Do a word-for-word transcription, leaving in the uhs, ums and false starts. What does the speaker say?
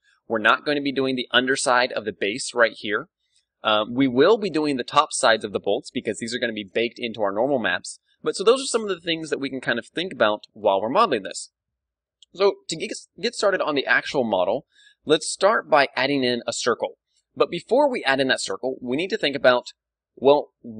We're not going to be doing the underside of the base right here. Um, we will be doing the top sides of the bolts because these are going to be baked into our normal maps. But so those are some of the things that we can kind of think about while we're modeling this. So to get, get started on the actual model, let's start by adding in a circle. But before we add in that circle, we need to think about, well,